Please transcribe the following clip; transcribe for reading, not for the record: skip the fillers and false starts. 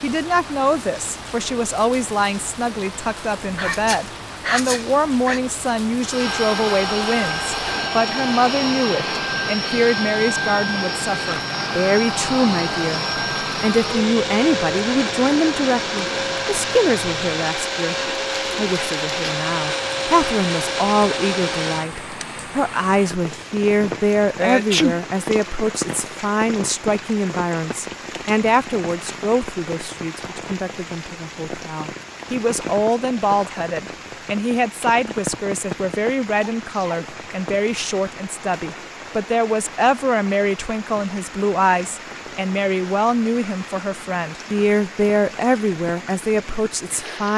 He did not know this, for she was always lying snugly tucked up in her bed, and the warm morning sun usually drove away the winds. But her mother knew it, and feared Mary's garden would suffer. Very true, my dear. And if we knew anybody, we would join them directly. The Skinners were here last year. I wish they were here now. Catherine was all eager delight. Her eyes were here, there, everywhere as they approached its fine and striking environs, and afterwards drove through those streets which conducted them to the hotel. He was old and bald-headed, and he had side whiskers that were very red in color and very short and stubby. But there was ever a merry twinkle in his blue eyes, and Mary well knew him for her friend. Here, there, everywhere as they approached its fine